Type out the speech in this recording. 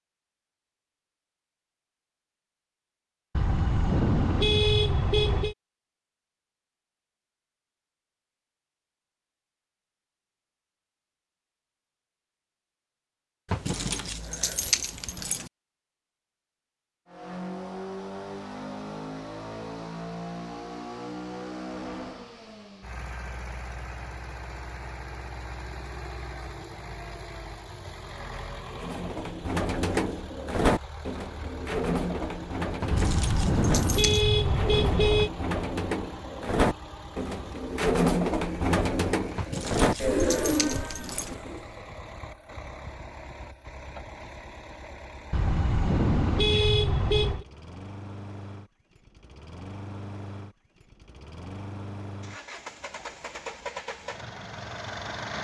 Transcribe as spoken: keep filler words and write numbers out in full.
(no speech)